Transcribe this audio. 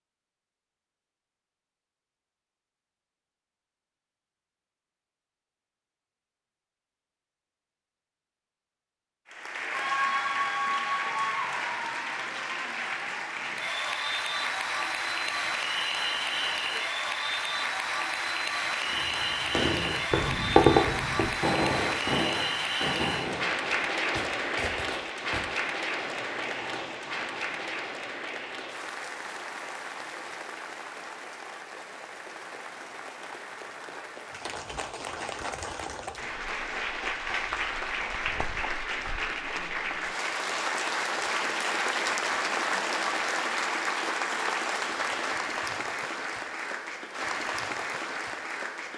(no speech)